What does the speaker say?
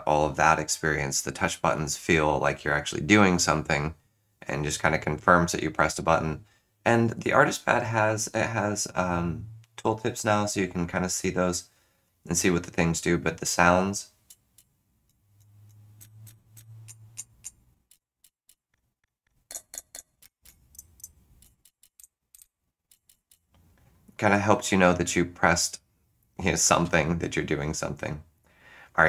all of that experience. The touch buttons feel like you're actually doing something and just kind of confirms that you pressed a button. And the artist pad has tooltips now, so you can kind of see those and see what the things do, but the sounds, kind of helps you know that you pressed something, that you're doing something.